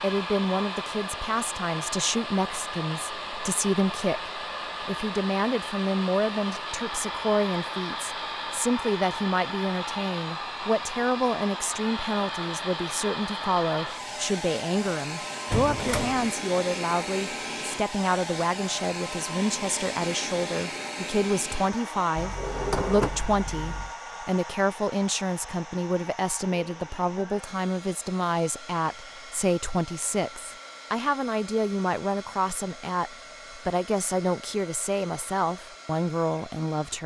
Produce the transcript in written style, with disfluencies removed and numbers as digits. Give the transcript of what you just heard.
It had been one of the kids' pastimes to shoot Mexicans, to see them kick. If he demanded from them more than terpsichorean feats, simply that he might be entertained, what terrible and extreme penalties would be certain to follow should they anger him. "Throw up your hands," he ordered loudly, stepping out of the wagon shed with his Winchester at his shoulder. The kid was 25, looked 20, and a careful insurance company would have estimated the probable time of his demise at, say, 26. "I have an idea you might run across him at, but I guess I don't care to say myself." One girl and loved her.